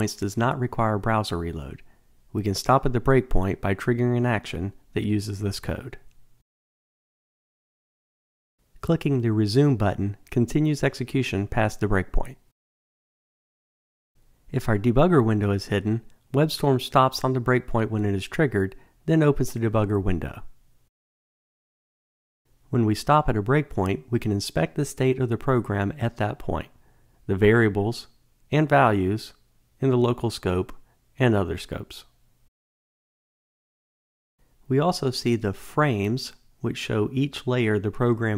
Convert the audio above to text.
does not require browser reload. We can stop at the breakpoint by triggering an action that uses this code. Clicking the Resume button continues execution past the breakpoint. If our debugger window is hidden, WebStorm stops on the breakpoint when it is triggered, then opens the debugger window. When we stop at a breakpoint, we can inspect the state of the program at that point, the variables and values in the local scope and other scopes. We also see the frames, which show each layer the program